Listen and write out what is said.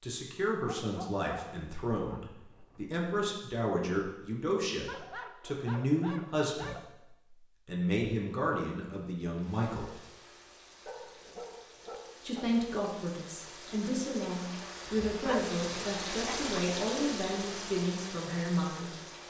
To secure her son's life and throne, the Empress Dowager Eudocia took a new husband and made him guardian of the young Michael. She thanked God for this, and this alone, with a result that swept away all revengeful feelings from her mind.